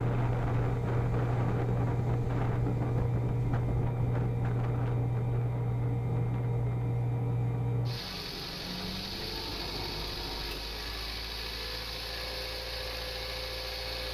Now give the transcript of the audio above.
(no speech)